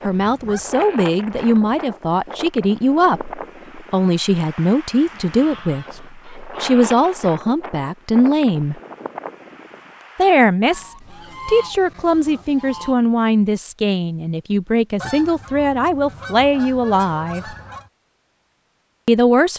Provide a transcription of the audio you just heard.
Her mouth was so big that you might have thought she could eat you up, only she had no teeth to do it with. She was also humpbacked and lame. "There, miss! Teach your clumsy fingers to unwind this skein, and if you break a single thread I will flay you alive." "Be the worse